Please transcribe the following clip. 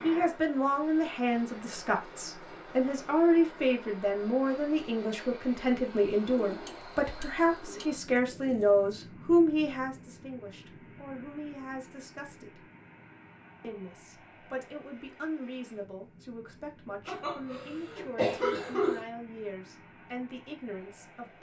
He has been long in the hands of the Scots, and has already favored them more than the English will contentedly endure. But perhaps he scarcely knows whom he has distinguished, or whom he has disgusted in this. But it would be unreasonable to expect much from the immaturity of juvenile years, and the ignorance of